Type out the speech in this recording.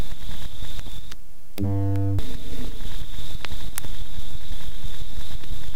(no speech)